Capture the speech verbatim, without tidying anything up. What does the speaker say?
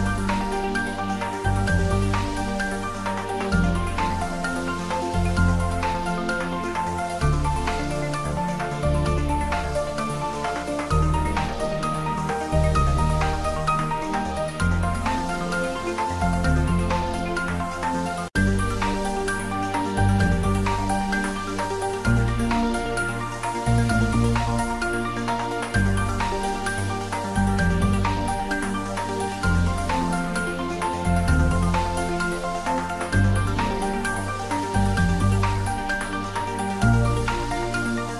(no speech)